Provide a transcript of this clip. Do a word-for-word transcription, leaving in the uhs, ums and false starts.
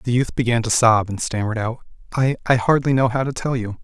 The youth began to sob and stammered out, I, I hardly know how to tell you.